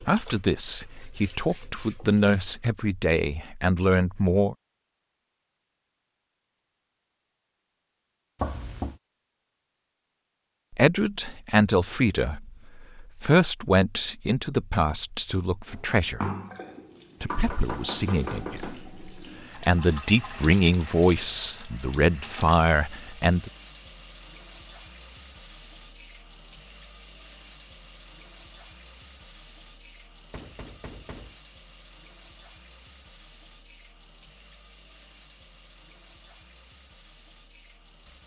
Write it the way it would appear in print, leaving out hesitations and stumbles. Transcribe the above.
After this, he talked with the nurse every day and learned more. Edred and Elfrida first went into the past to look for treasure. Pepper was singing again, and the deep ringing voice, the red fire, and